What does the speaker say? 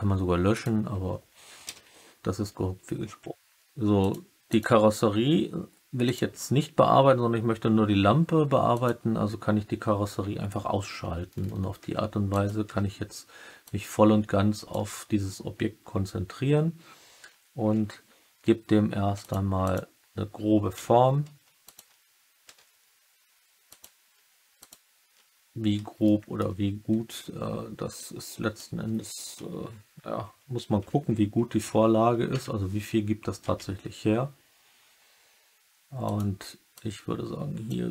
Kann man sogar löschen, aber das ist grob viel gesprochen. So, die Karosserie will ich jetzt nicht bearbeiten, sondern ich möchte nur die Lampe bearbeiten. Also kann ich die Karosserie einfach ausschalten. Und auf die Art und Weise kann ich jetzt mich voll und ganz auf dieses Objekt konzentrieren. Und gebe dem erst einmal eine grobe Form. Wie grob oder wie gut, das ist letzten Endes, ja, muss man gucken, wie gut die Vorlage ist, also wie viel gibt das tatsächlich her. Und ich würde sagen, hier